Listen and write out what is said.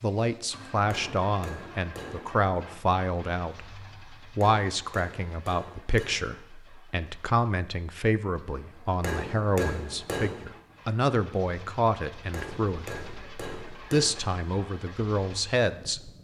The lights flashed on, and the crowd filed out, wisecracking about the picture and commenting favorably on the heroine's figure. Another boy caught it and threw it, this time over the girls' heads.